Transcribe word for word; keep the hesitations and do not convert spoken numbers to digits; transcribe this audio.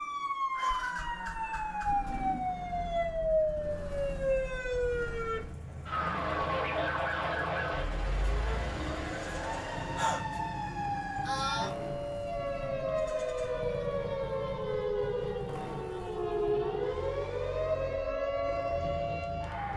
(no speech)